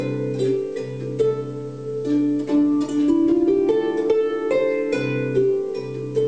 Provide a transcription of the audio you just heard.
(no speech)